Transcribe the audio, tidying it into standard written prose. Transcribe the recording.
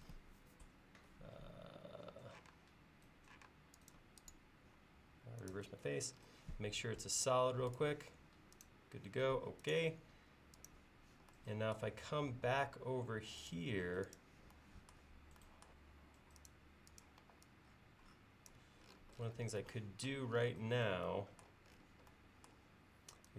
Reverse my face. Make sure it's a solid real quick. Good to go. Okay. And now if I come back over here, one of the things I could do right now